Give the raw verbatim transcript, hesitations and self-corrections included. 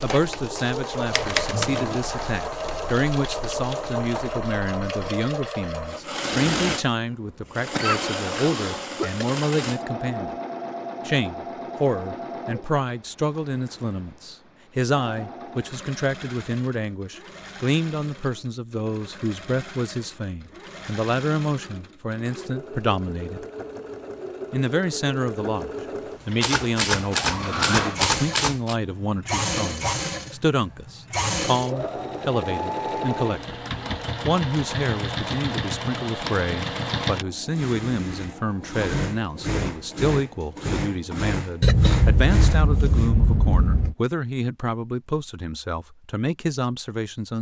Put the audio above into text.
A burst of savage laughter succeeded this attack, during which the soft and musical merriment of the younger females strangely chimed with the cracked voice of their older and more malignant companion. Shame, horror, and pride struggled in its lineaments. His eye, which was contracted with inward anguish, gleamed on the persons of those whose breath was his fame, and the latter emotion for an instant predominated. In the very center of the lodge, immediately under an opening that admitted the twinkling light of one or two stars, stood Uncas, calm, elevated, and collected, one whose hair was beginning to be sprinkled with gray, but whose sinewy limbs and firm tread announced that he was still equal to the duties of manhood, advanced out of the gloom of a corner, whither he had probably posted himself to make his observations